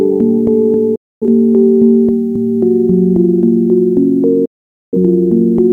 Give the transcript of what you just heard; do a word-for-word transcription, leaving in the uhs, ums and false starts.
(no speech)